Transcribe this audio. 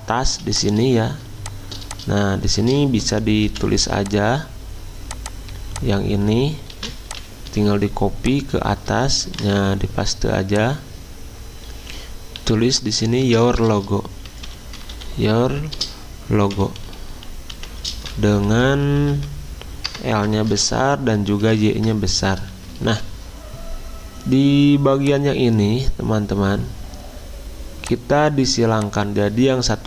atas di sini ya. Nah, di sini bisa ditulis aja. Yang ini tinggal di copy ke atas, nah dipaste aja. Tulis di sini your logo dengan L-nya besar dan juga Y-nya besar. Nah, di bagian yang ini teman-teman kita disilangkan, jadi yang satu